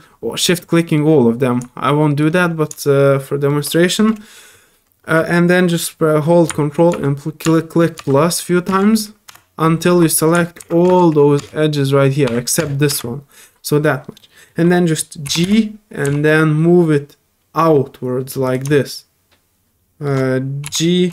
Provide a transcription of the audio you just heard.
or shift clicking all of them. I won't do that, but for demonstration. And then just hold Control and click plus a few times until you select all those edges right here except this one. So that much. And then just G and then move it outwards like this. G